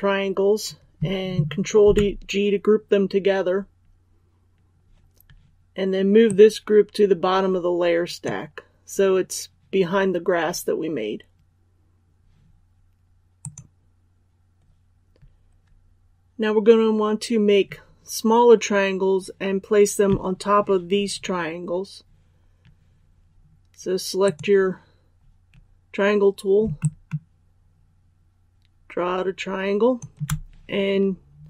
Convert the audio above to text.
triangles and Control-G to group them together. And then move this group to the bottom of the layer stack, so it's behind the grass that we made. Now we're going to want to make smaller triangles and place them on top of these triangles. So select your triangle tool, draw out a triangle, and